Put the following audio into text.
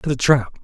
to the trap.